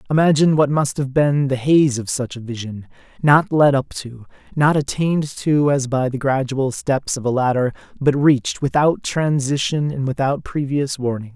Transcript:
Imagine what must have been the haze of such a vision, not led up to, not attained to as by the gradual steps of a ladder, but reached without transition and without previous warning.